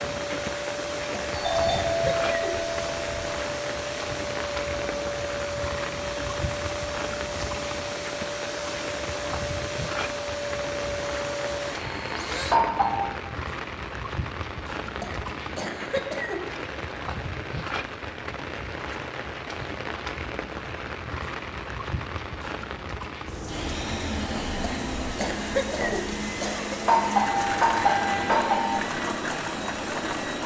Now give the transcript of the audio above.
(no speech)